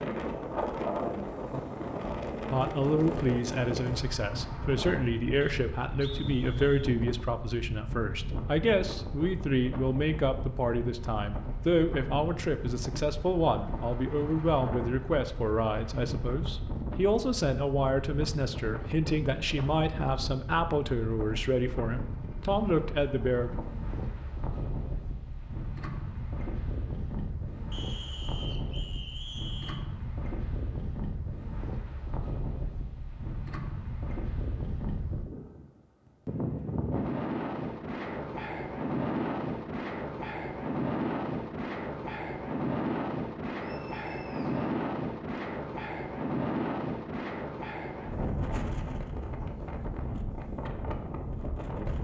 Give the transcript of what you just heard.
Not alone pleased at his own success, but certainly the airship had looked to be a very dubious proposition at first. "I guess we three will make up the party this time, though if our trip is a successful one, I'll be overwhelmed with requests for rides, I suppose." He also sent a wire to Miss Nestor, hinting that she might have some apple turnovers ready for him. Tom looked at the bear.